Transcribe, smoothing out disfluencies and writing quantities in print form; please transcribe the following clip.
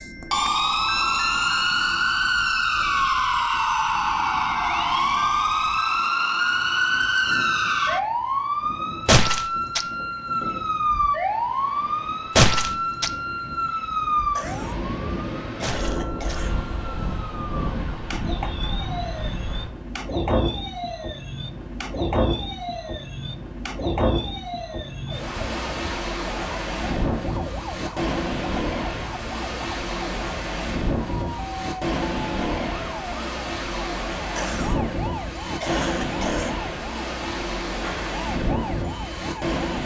(no speech)